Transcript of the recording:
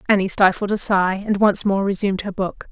Annie stifled a sigh and once more resumed her book.